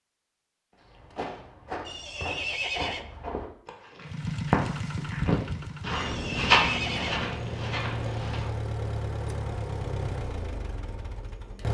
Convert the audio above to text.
(no speech)